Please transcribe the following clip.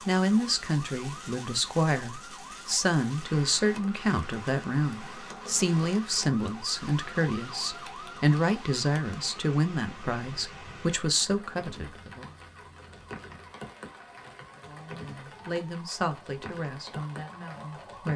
Now in this country lived a squire, son to a certain count of that realm, seemly of semblance and courteous, and right desirous to win that prize which was so coveted of all. Laid them softly to rest on that mountain